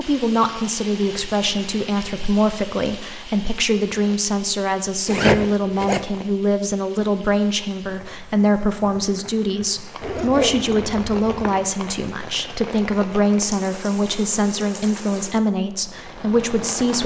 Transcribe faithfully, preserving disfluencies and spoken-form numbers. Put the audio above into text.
We will not consider the expression too anthropomorphically and picture the dream censor as a severe little mannequin who lives in a little brain chamber and there performs his duties. Nor should you attempt to localize him too much, to think of a brain center from which his censoring influence emanates and which would cease